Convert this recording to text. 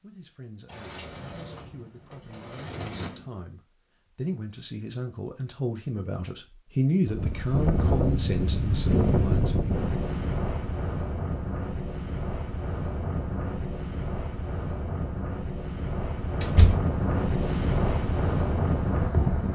With his friends H, Michael secured the property without loss of time. Then he went to see his uncle and told him about it. He knew that the calm common sense and self-reliance of